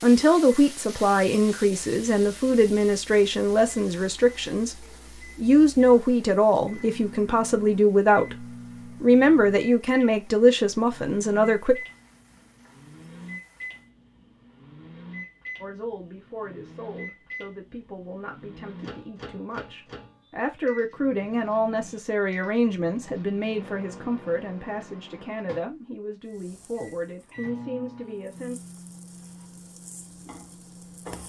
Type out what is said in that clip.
Until the wheat supply increases and the Food Administration lessens restrictions, use no wheat at all if you can possibly do without. Remember that you can make delicious muffins and other quick old before it is sold, so that people will not be tempted to eat too much. After recruiting and all necessary arrangements had been made for his comfort and passage to Canada, he was duly forwarded. There seems to be a sense